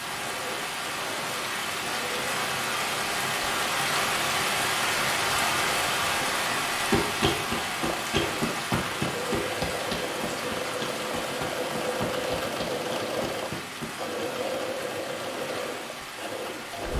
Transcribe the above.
(no speech)